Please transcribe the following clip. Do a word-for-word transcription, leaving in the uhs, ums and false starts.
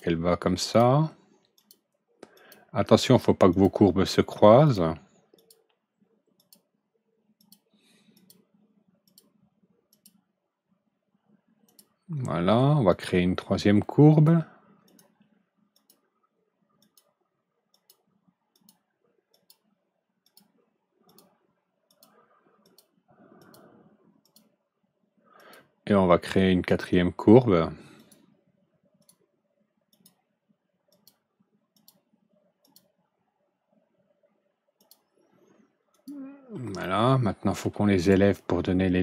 Elle va comme ça. Attention, il ne faut pas que vos courbes se croisent. Voilà, on va créer une troisième courbe. Et on va créer une quatrième courbe. Voilà, maintenant il faut qu'on les élève pour donner les